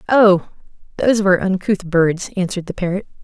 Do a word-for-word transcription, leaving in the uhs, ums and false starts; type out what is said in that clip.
"Oh, those were uncouth birds," answered the parrot.